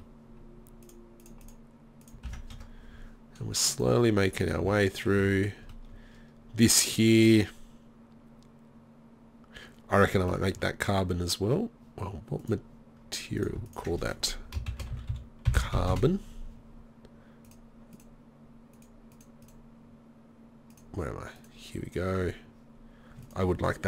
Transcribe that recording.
And we're slowly making our way through this here. I reckon I might make that carbon as well. Well, what material we'll call that? Carbon. Where am I? Here we go. I would like that.